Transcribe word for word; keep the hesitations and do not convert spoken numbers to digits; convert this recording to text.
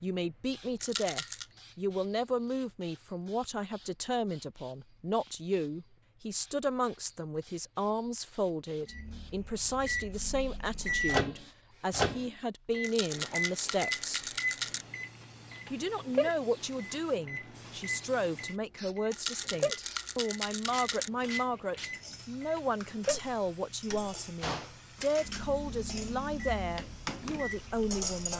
You may beat me to death. You will never move me from what I have determined upon, not you." He stood amongst them with his arms folded, in precisely the same attitude as he had been in on the steps. "You do not know what you are doing." She strove to make her words distinct. "Oh, my Margaret, my Margaret, no one can tell what you are to me. Dead cold as you lie there, you are the only woman